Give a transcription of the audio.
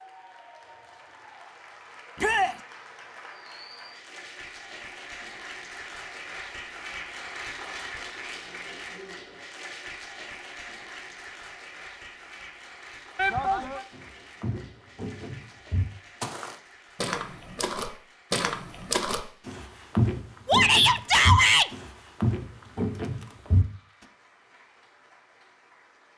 (no speech)